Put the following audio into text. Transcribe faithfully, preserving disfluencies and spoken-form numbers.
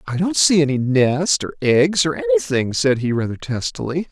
I don't see any nest or eggs or anything, said he rather testily.